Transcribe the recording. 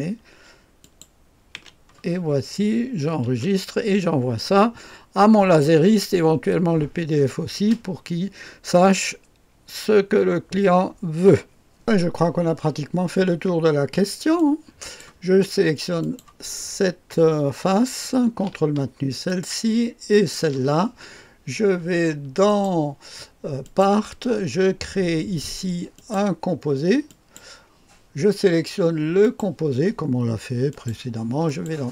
Et voici, j'enregistre et j'envoie ça à mon lasériste, éventuellement le PDF aussi, pour qu'il sache ce que le client veut. Et je crois qu'on a pratiquement fait le tour de la question. Je sélectionne cette face, contrôle maintenu celle-ci et celle-là. Je vais dans Part, je crée ici un composé. Je sélectionne le composé, comme on l'a fait précédemment. Je vais dans